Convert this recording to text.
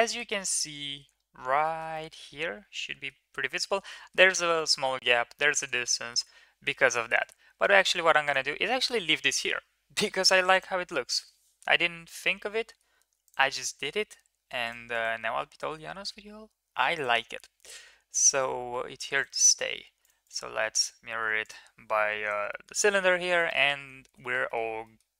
As you can see right here, should be pretty visible, there's a small gap, there's a distance because of that. But actually what I'm gonna do is actually leave this here because I like how it looks. I didn't think of it, I just did it, and now I'll be totally honest with you all, I like it. So it's here to stay. So let's mirror it by the cylinder here, and we're all